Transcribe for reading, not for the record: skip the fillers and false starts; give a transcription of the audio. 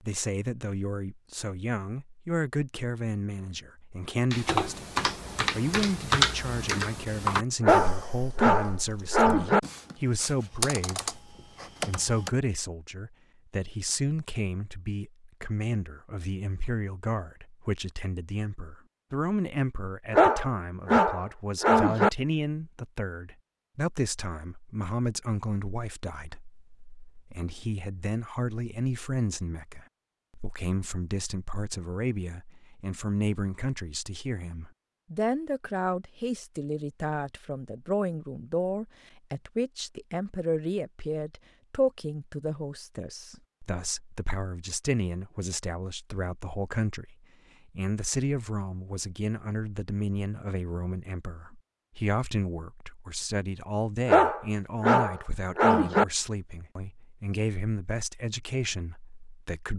They say that though you're so young, you are a good caravan manager and can be trusted. Are you willing to take charge of my caravans and give your whole time and service to me? He was so brave and so good a soldier that he soon came to be commander of the Imperial Guard, which attended the emperor. The Roman emperor at the time of the plot was Valentinian III. About this time, Muhammad's uncle and wife died, and he had then hardly any friends in Mecca. People came from distant parts of Arabia and from neighboring countries to hear him. Then the crowd hastily retired from the drawing-room door, at which the emperor reappeared, talking to the hostess. Thus, the power of Justinian was established throughout the whole country, and the city of Rome was again under the dominion of a Roman emperor. He often worked or studied all day and all night without eating or sleeping, and gave him the best education that could